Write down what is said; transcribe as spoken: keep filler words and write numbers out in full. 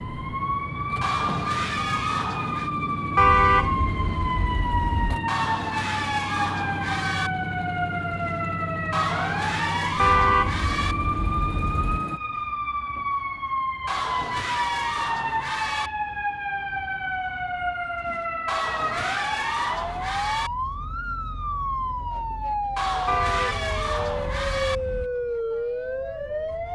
(no speech)